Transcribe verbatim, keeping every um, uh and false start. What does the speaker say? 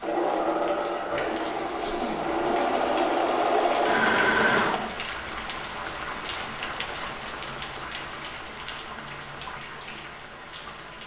(no speech)